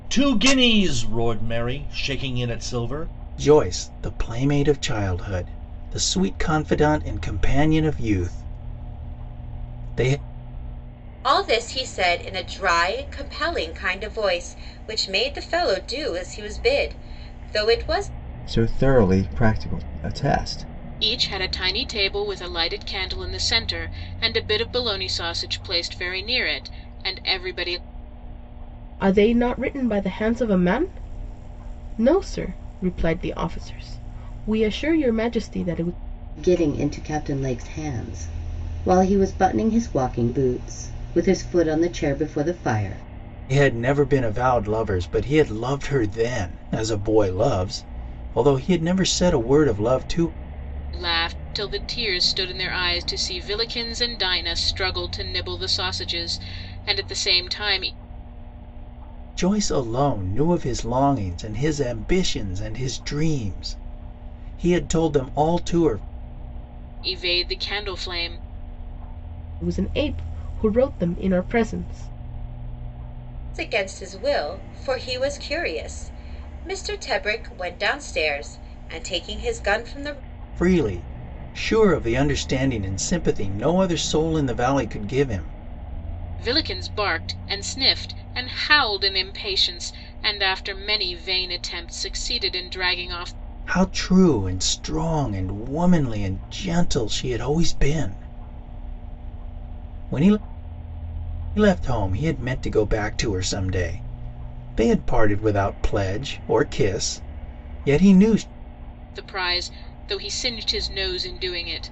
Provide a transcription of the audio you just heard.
2 guineas!" roared Mary, shaking in at Silver. Joyce, the playmate of childhood, the sweet confidant and companion of youth. All this he said in a dry, compelling kind of voice, which made the fellow do as he was bid, though it was so thoroughly practical a test. Each had a tiny table with a lighted candle in the center, and a bit of bologna sausage placed very near it, and everybody... "Are they not written by the hands of a man?" "No, sir," replied the officers. "We assure your Majesty that it was..." Getting into Captain Lake's hands, while he was buttoning his walking boots, with his foot on the chair before the fire. They had never been avowed lovers, but he had loved her then, as a boy loves, although he had never said a word of love to... Laughed till the tears stood in their eyes to see Villikins and Dinah struggle to nibble the sausages, and at the same time... Joyce alone knew of his longings and his ambitions and his dreams. He had told them all to her. Evade the candle flame. It was an ape who wrote them in our presence. Against his will, for he was curious. Mr. Tebrick went downstairs, and taking his gun from the... Freely, sure of the understanding and sympathy no other soul in the valley could give him. Villikins barked and sniffed and howled in impatience, and after many vain attempts succeeded in dragging off... How true and strong and womanly and gentle she had always been. When he left home, he had meant to go back to her some day. They had parted without pledge or kiss, yet he knew the prize, though he singed his nose in doing it.